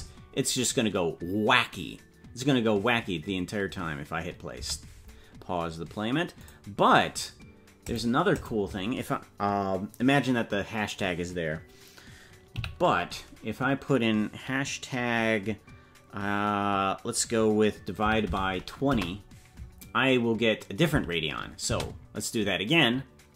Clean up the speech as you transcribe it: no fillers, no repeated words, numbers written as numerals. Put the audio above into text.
it's just going to go wacky. It's going to go wacky the entire time if I hit place. Pause the deployment. But there's another cool thing. If I imagine that the hashtag is there. But if I put in hashtag, let's go with divide by 20, I will get a different Radeon. So let's do that again.